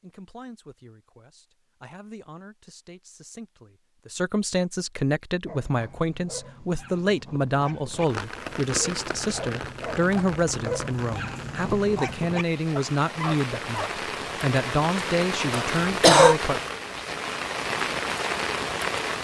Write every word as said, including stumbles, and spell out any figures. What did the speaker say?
In compliance with your request, I have the honor to state succinctly the circumstances connected with my acquaintance with the late Madame Ossoli, your deceased sister, during her residence in Rome. Happily, the cannonading was not renewed that night, and at dawn's day she returned to her apartment.